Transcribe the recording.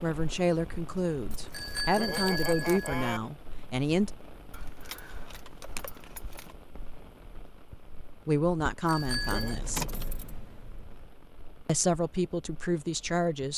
Reverend Shaler concludes. Haven't time to go deeper now. We will not comment on this. Several people to prove these charges.